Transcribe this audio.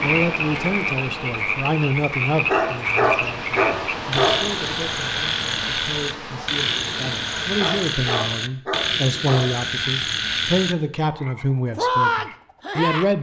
They let the lieutenant tell the story, for I know nothing of it. What is your opinion, Morgan? Asked one of the officers, turning to the captain of whom we have spoken. He had read